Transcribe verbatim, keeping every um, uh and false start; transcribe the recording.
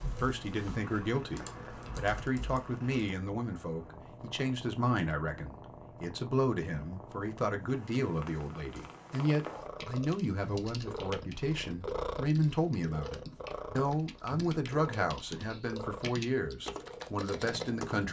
At first he didn't think her guilty, but after he talked with me and the womenfolk, he changed his mind, I reckon. It's a blow to him, for he thought a good deal of the old lady. And yet, I know you have a wonderful reputation. Raymond told me about it. No, I'm with a drug house and have been for four years. One of the best in the country.